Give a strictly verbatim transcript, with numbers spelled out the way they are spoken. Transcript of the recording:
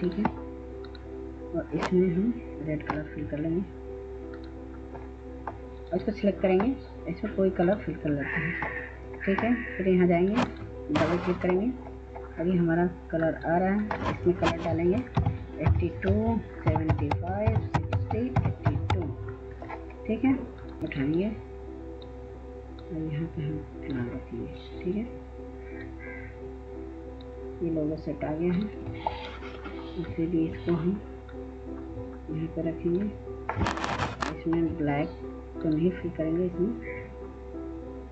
ठीक है, और इसमें हम रेड कलर फिल कर लेंगे और इसको सिलेक्ट करेंगे, इसमें कोई कलर फिल कर लेते हैं। ठीक है, फिर यहाँ जाएंगे, डबल क्लिक करेंगे, अभी हमारा कलर आ रहा है, इसमें कलर डालेंगे eighty two, seventy five, sixty, eighty two. ठीक है, उठाएंगे और यहाँ पे हम फिलहाल रखेंगे। ठीक है, ये लोगो सेट आ गया है, और फिर इसको हम यहाँ पे रखेंगे, इसमें ब्लैक को नहीं फिल करेंगे, इसमें